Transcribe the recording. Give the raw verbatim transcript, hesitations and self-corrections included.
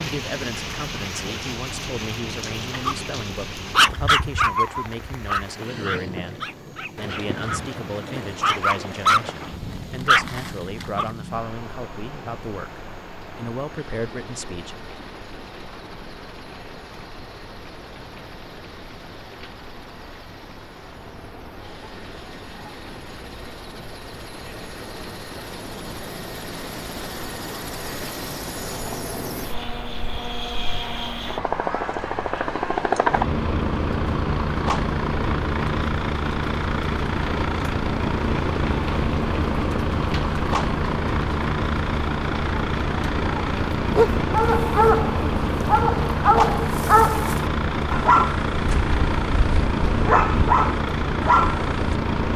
To give evidence of competency, he once told me he was arranging a new spelling book, publication of which would make him known as a literary man, and be an unspeakable advantage to the rising generation. And this, naturally, brought on the following colloquy about the work, in a well-prepared written speech.